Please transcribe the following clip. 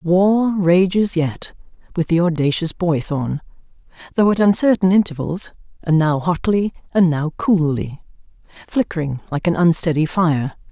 War rages yet, with the audacious Boythorn, though at uncertain intervals, and now hotly and now coolly, flickering like an unsteady fire,